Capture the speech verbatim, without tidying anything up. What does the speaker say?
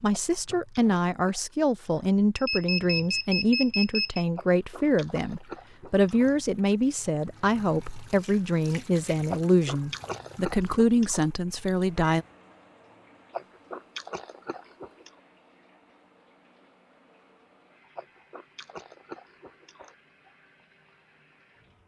My sister and I are skillful in interpreting dreams and even entertain great fear of them. But of yours it may be said, I hope, every dream is an illusion. The concluding sentence fairly dilates.